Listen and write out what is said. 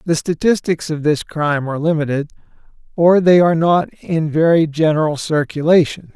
The statistics of this crime are limited, or they are not in very general circulation.